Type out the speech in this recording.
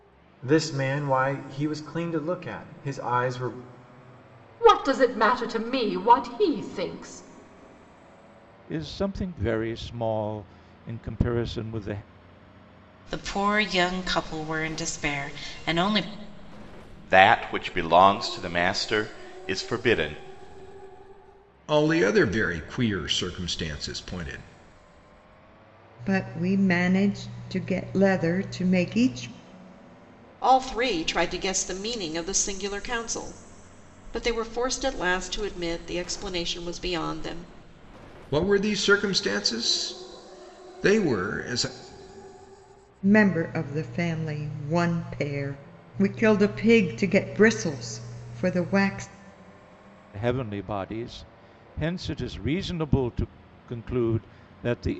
This man, why, he was clean to look at. His eyes were... What does it matter to me what he thinks? Is something very small in comparison with the... The poor young couple were in despair, and only... That which belongs to the master is forbidden. All the other very queer circumstances pointed. But we managed to get Leather to make each... All three tried to guess the meaning of the singular counsel, but they were forced at last to admit the explanation was beyond them. What were these circumstances? They were, as a member of the family, one pair. We killed a pig to get bristles for the wax. Heavenly bodies. Hence it is reasonable to conclude that the